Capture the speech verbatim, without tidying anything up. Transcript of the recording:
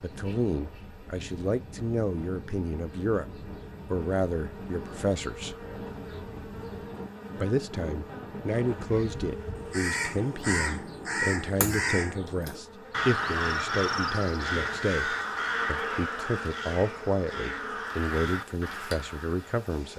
But Colleen, I should like to know your opinion of Europe, or rather, your professors. By this time, night had closed in. It was ten p m and time to think of rest, if there were starting times next day. But we took it all quietly and waited for the professor to recover himself.